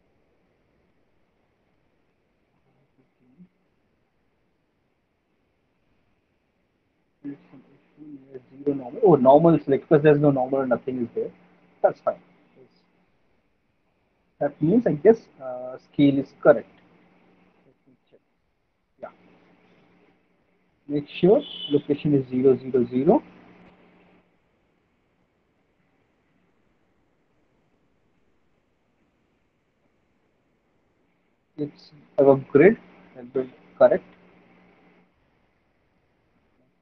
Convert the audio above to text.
There's some issue here. Zero normal. Oh, normal is like because there's no normal, nothing is there. That's fine. That means I guess scale is correct. Let me check. Yeah. Make sure location is 0, 0, 0. It's our grid and will correct.